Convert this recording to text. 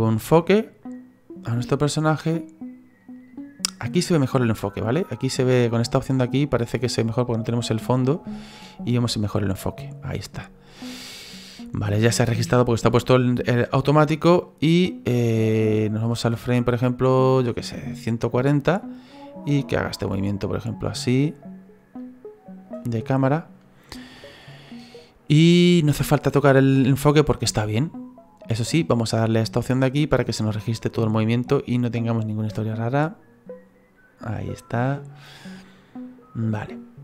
enfoque a nuestro personaje. Aquí se ve mejor el enfoque, ¿vale? Aquí se ve, con esta opción de aquí, parece que se ve mejor porque no tenemos el fondo y vemos mejor el enfoque. Ahí está. Vale, ya se ha registrado porque está puesto el automático y nos vamos al frame, por ejemplo, yo qué sé, 140 y que haga este movimiento, por ejemplo, así de cámara. Y no hace falta tocar el enfoque porque está bien. Eso sí, vamos a darle a esta opción de aquí para que se nos registre todo el movimiento y no tengamos ninguna historia rara. Ahí está. Vale.